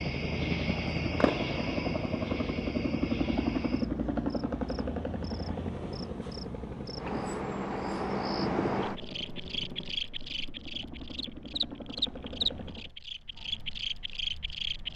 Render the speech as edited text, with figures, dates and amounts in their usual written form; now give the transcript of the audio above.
(no speech)